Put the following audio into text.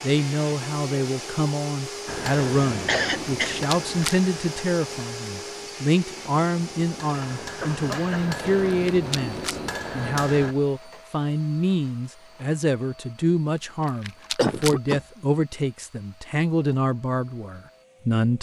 They know how they will come on at a run, with shouts intended to terrify them, linked arm in arm into one infuriated mass, and how they will find means, as ever, to do much harm before death overtakes them, tangled in our barbed wire. None